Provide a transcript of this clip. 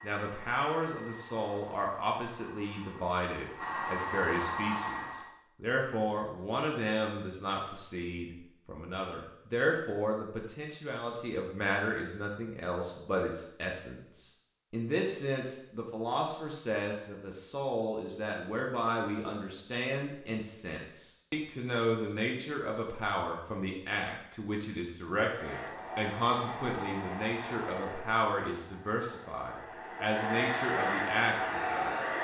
Now the powers of the soul are oppositely divided as various species. Therefore, one of them does not proceed from another. Therefore, the potentiality of matter is nothing else but its essence. In this sense, the philosopher says that the soul is that whereby we understand and sense. Seek to know the nature of a power from the act to which it is directed, and consequently the nature of a power is diversified, as the nature of the act is diversified.